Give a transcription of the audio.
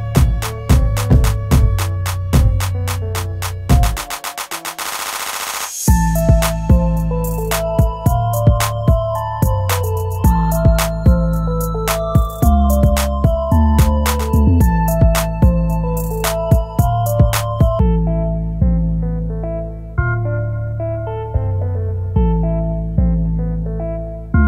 (no speech)